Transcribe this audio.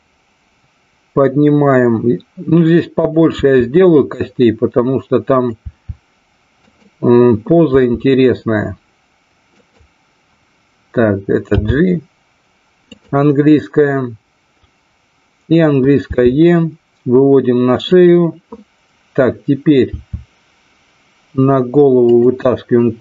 Поднимаем. Ну, здесь побольше я сделаю костей, потому что там поза интересная. Так, это G английская. И английская E. Выводим на шею. Так, теперь на голову вытаскиваем